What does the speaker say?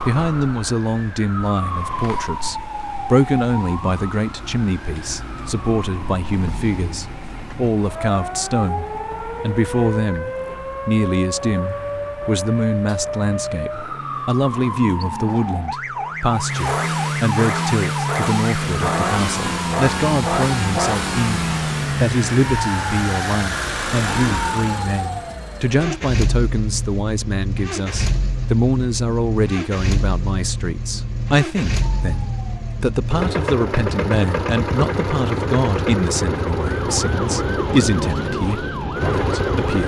Behind them was a long dim line of portraits, broken only by the great chimney-piece, supported by human figures, all of carved stone, and before them, nearly as dim, was the moon-masked landscape, a lovely view of the woodland, pasture, and red tilt to the northward of the castle. Let God throne himself in, that his liberty be your life, and you free men. To judge by the tokens the wise man gives us, the mourners are already going about my streets. I think, then, that the part of the repentant man, and not the part of God in the sending away of sins, is intended here, by it appears.